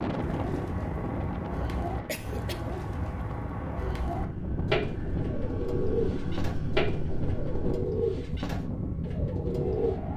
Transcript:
(no speech)